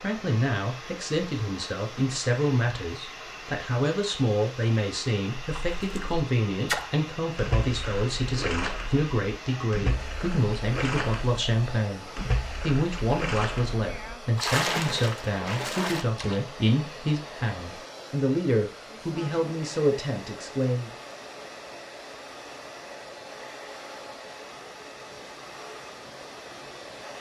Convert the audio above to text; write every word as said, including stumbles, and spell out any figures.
Franklin now exerted himself in several matters that, however small they may seem, affected the convenience and comfort of his fellow citizens in a great degree. Goodnals emptied the bottle of champagne, in which one glass was left, and sat himself down with the document in his hand. And the leader, who beheld me so attent, exclaimed,